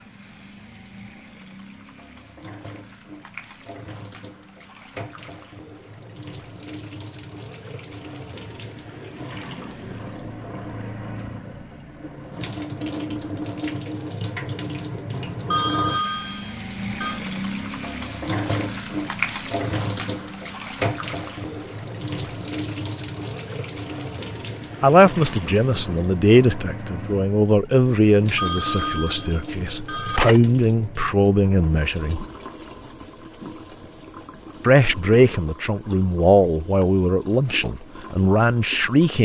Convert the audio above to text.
I left Mr. Jemison and the day detective going over every inch of the circular staircase, pounding, probing and measuring. Fresh break in the trunk room wall while we were at luncheon, and ran shrieking